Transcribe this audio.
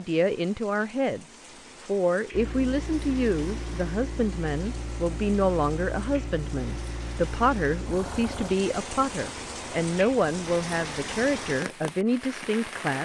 idea into our heads. For if we listen to you, the husbandman will be no longer a husbandman. The potter will cease to be a potter, and no one will have the character of any distinct class